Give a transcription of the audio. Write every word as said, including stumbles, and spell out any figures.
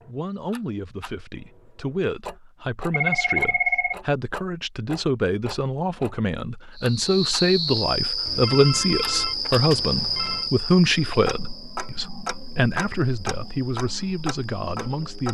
One only of the fifty, to wit, Hypermnestra, had the courage to disobey this unlawful command, and so saved the life of Lynceus, her husband, with whom she fled. And after his death he was received as a god amongst the